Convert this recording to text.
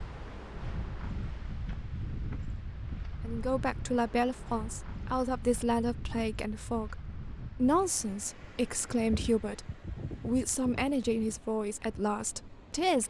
and go back to La Belle France, out of this land of plague and fog." "Nonsense!" exclaimed Hubert, with some energy in his voice at last. "'Tis